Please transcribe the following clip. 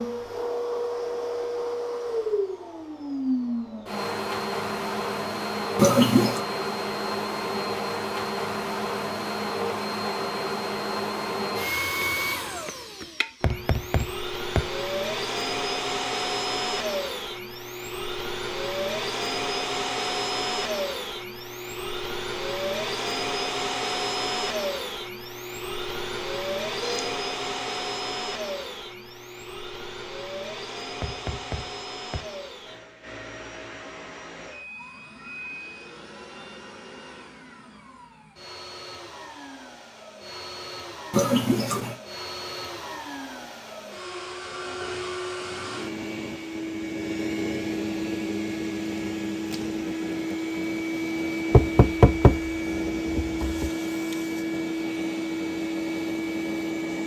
(no speech)